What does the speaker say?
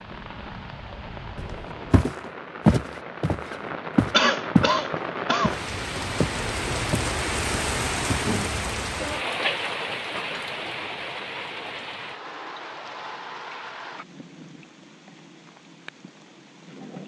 (no speech)